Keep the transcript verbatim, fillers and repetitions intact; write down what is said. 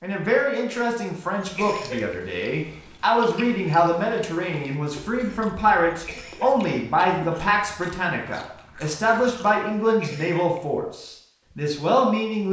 In a very interesting French book the other day, I was reading how the Mediterranean was freed from pirates only by the Pax Britannica, established by England's naval force. This well-meaning